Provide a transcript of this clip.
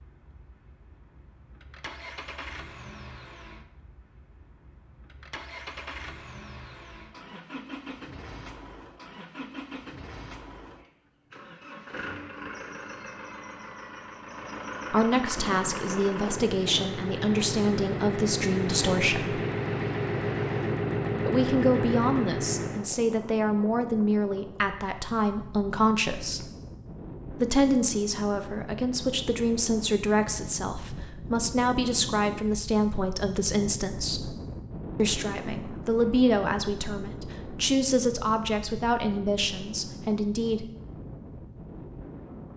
Our next task is the investigation and the understanding of this dream distortion. But we can go beyond this and say that they are more than merely, at that time, unconscious. The tendencies, however, against which the dream sensor directs itself must now be described from the standpoint of this instance. Striving, the libido as we term it, chooses its objects without inhibitions, and indeed,